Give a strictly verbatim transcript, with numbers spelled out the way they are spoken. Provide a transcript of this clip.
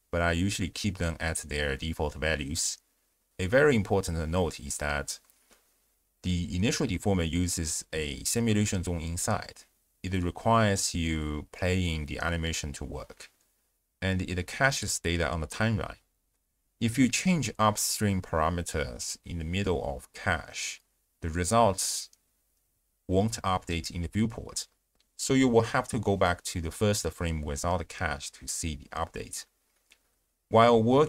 but I usually keep them at their default values. A very important note is that the initial deformer uses a simulation zone inside. It requires you playing the animation to work, and it caches data on the timeline. If you change upstream parameters in the middle of cache, the results won't update in the viewport. So you will have to go back to the first frame without a cache to see the update. While working